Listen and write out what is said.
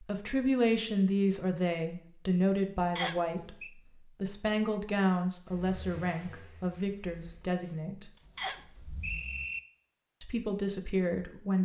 Of tribulation these are they, denoted by the white. The spangled gowns a lesser rank of victors designate. People disappeared when